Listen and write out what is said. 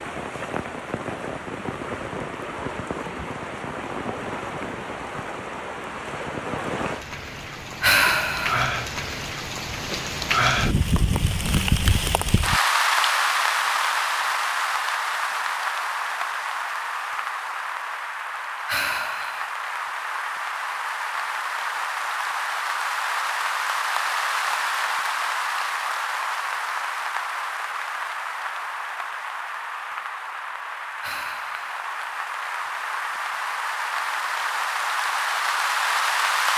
(no speech)